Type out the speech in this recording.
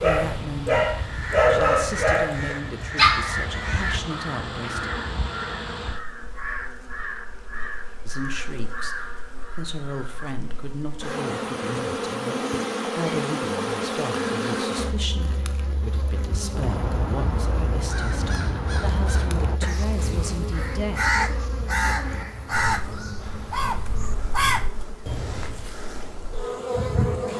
that moment, she insisted on knowing the truth with such a passionate outburst, and shrieks that her old friend could not avoid giving way to her. How Olivia was felt no suspicion would have been dispelled at once by this testimony. The husband of Therese was indeed dead.